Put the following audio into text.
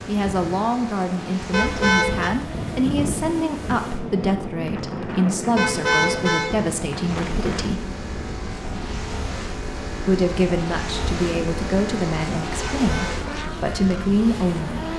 He has a long garden implement in his hand, and he is sending up the death rate in slug circles with a devastating rapidity. Would have given much to be able to go to the man and explain, but to McLean only.